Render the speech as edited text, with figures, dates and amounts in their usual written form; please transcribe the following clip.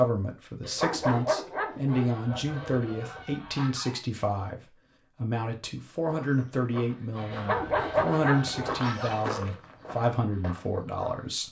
government for the 6 months ending on June 30th, 1865, amounted to $438,416,504.